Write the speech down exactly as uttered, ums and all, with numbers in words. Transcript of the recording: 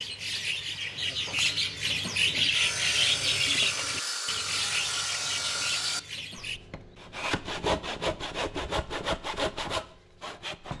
(no speech)